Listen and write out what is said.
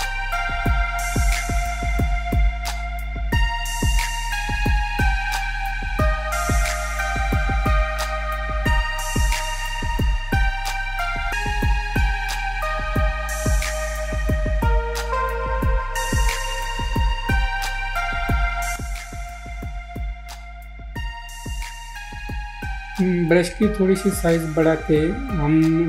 brush की थोड़ी सी size बढ़ा के हम